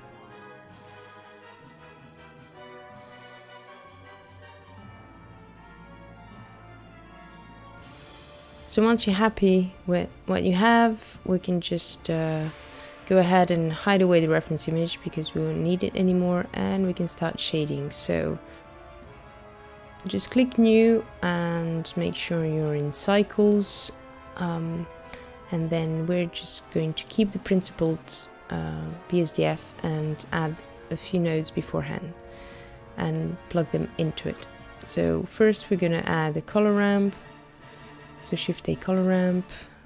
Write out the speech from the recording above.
So once you're happy with what you have, we can just go ahead and hide away the reference image because we won't need it anymore, and we can start shading. So just click new and make sure you're in cycles, and then we're just going to keep the principled BSDF and add a few nodes beforehand and plug them into it. So first we're going to add a color ramp. So Shift A color ramp,